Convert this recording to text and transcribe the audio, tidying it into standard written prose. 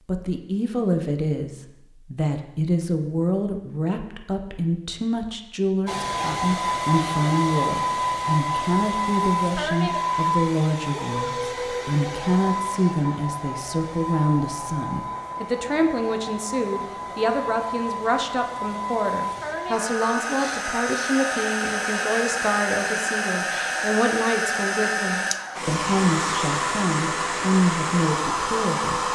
But the evil of it is that it is a world wrapped up in too much jewelers, cotton, and fine wool, and cannot hear the rushing of the larger worlds, and cannot see them as they circle round the sun. At the trampling which ensued, the other ruffians rushed up from the corridor, how Sir Launcelot departed from the king with a joyous guard over Cedar, and what knights went with him. The harness shall come when you have made the clear of it.